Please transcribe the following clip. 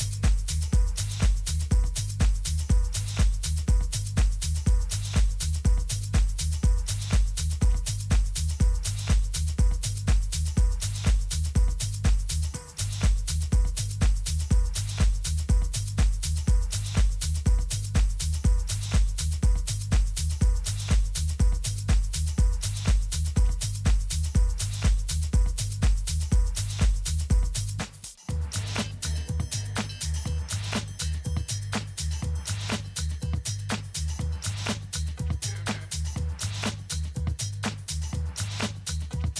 (no speech)